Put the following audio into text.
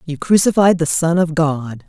You crucified the Son of God.